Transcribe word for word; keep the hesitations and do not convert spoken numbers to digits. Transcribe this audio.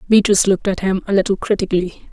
Beatrice looked at him a little critically.